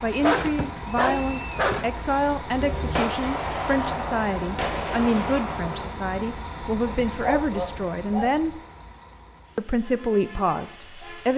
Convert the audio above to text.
by intrigues, violence, exile, and executions, French society, I mean good French society, will have been forever destroyed, and then—" The Principalite paused.